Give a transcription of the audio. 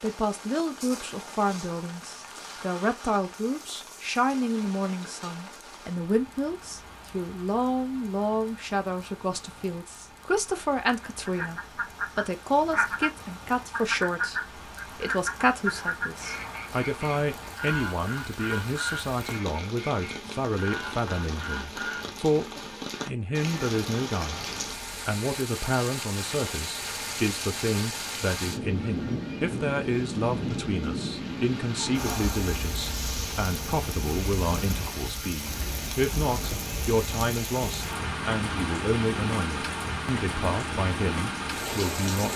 They passed little groups of farm buildings, their reptile groups shining in the morning sun, and the windmills threw long, long shadows across the fields. Christopher and Katrina, but they call us Kit and Kat for short. It was Kat who said this. I defy anyone to be in his society long without thoroughly fathoming him, for in him there is no guile, and what is apparent on the surface is the thing that is in him. If there is love between us, inconceivably delicious and profitable will our intercourse be. If not, your time is lost, and you will only annoy me. And depart by him will do not